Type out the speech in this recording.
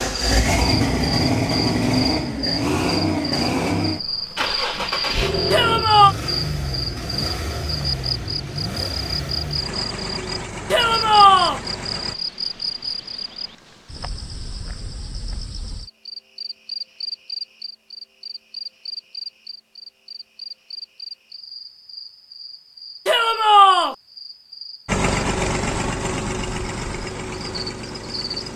(no speech)